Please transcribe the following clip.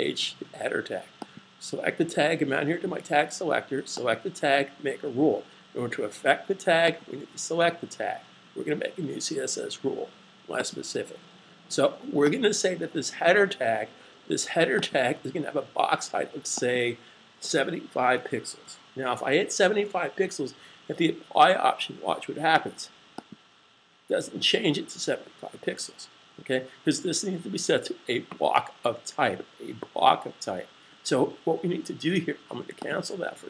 page, header tag. Select the tag, come down here to my tag selector, select the tag, make a rule. In order to affect the tag, we need to select the tag. We're going to make a new CSS rule, less specific. So we're going to say that this header tag is going to have a box height of, say, 75 pixels. Now, if I hit 75 pixels, hit the apply option, watch what happens. It doesn't change it to 75 pixels, okay? Because this needs to be set to a block of type, So what we need to do here, I'm going to cancel that for